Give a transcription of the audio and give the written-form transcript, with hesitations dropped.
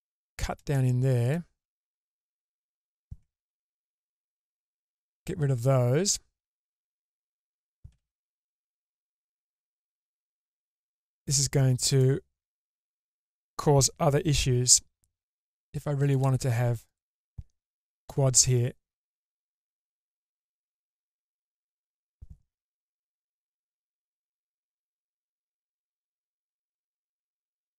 cut down in there. Get rid of those. This is going to cause other issues if I really wanted to have quads here.